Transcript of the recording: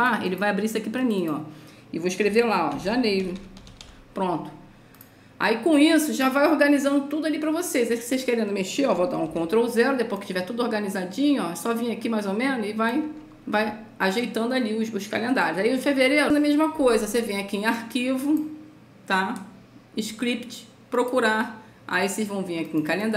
Ah, ele vai abrir isso aqui pra mim, ó. E vou escrever lá, ó, janeiro. Pronto. Aí com isso, já vai organizando tudo ali pra vocês. Aí se vocês querendo mexer, ó, vou dar um Ctrl 0, depois que tiver tudo organizadinho, ó, é só vir aqui mais ou menos e vai ajeitando ali os calendários. Aí em fevereiro, a mesma coisa, você vem aqui em arquivo, tá? Script, procurar. Aí vocês vão vir aqui em calendário.